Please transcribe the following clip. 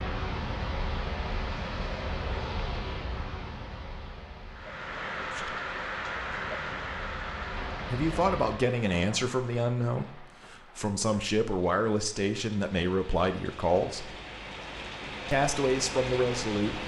Have you thought about getting an answer from the unknown? From some ship or wireless station that may reply to your calls? Castaways from the Resolute